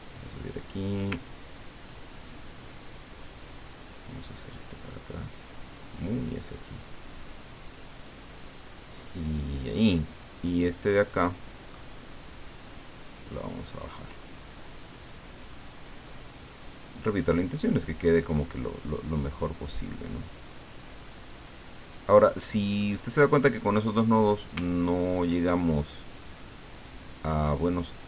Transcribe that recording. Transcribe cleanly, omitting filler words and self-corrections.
Vamos a subir aquí. Vamos a hacer este para atrás, muy hacia atrás. Y ahí. Y este de acá lo vamos a bajar. Repito, la intención es que quede como que lo mejor posible, ¿no? Ahora, si usted se da cuenta que con esos dos nodos no llegamos a buenos